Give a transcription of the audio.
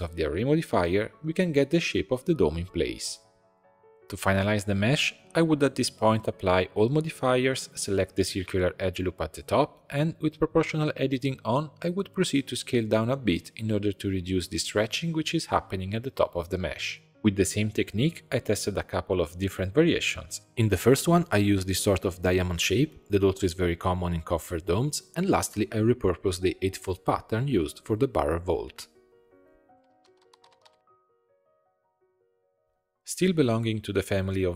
of the array modifier, we can get the shape of the dome in place. To finalize the mesh, I would at this point apply all modifiers, select the circular edge loop at the top, and with proportional editing on, I would proceed to scale down a bit in order to reduce the stretching which is happening at the top of the mesh. With the same technique, I tested a couple of different variations. In the first one, I used this sort of diamond shape that also is very common in coffer domes, and lastly I repurposed the 8-fold pattern used for the barrel vault. Still belonging to the family of